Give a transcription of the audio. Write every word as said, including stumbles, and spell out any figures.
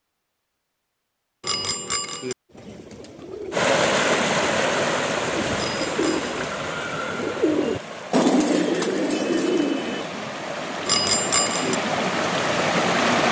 (no speech)